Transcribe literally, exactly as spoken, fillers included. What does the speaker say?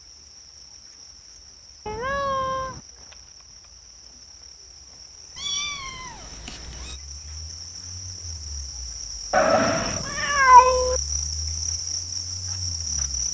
Hello.